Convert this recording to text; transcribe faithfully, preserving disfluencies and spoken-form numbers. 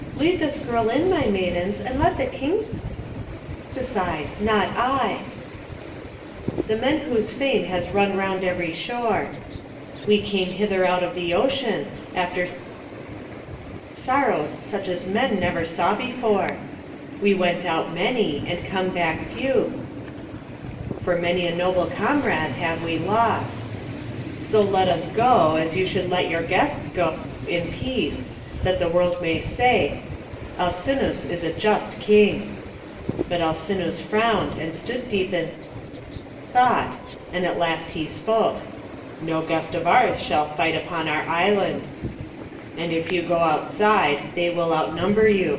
Lead this girl in, my maidens, and let the kings decide, not I. The men whose fame has run round every shore. We came hither out of the ocean, after sorrows such as men never saw before. We went out many, and come back few. For many a noble comrade have we lost. So let us go, as you should let your guests go, in peace, that the world may say, Alcinous is a just king. But Alcinous frowned and stood deep in thought, and at last he spoke. No guest of ours shall fight upon our island, and if you go outside, they will outnumber you.